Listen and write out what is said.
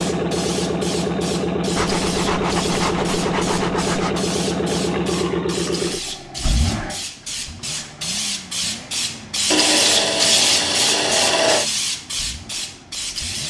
(no speech)